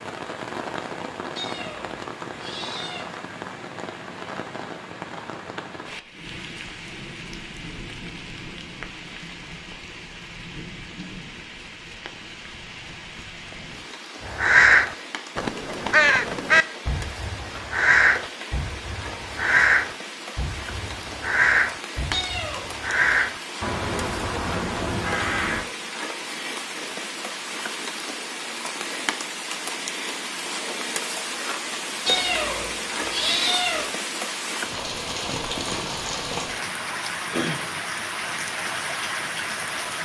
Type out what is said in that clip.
(no speech)